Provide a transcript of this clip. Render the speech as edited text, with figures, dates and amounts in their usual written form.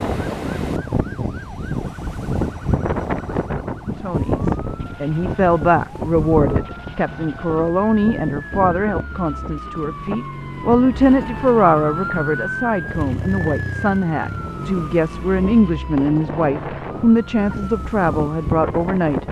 Tony's, and he fell back, rewarded. Captain Corleone and her father helped Constance to her feet, while Lieutenant de Ferrara recovered a side comb and a white sun hat. 2 guests were an Englishman and his wife, whom the chances of travel had brought overnight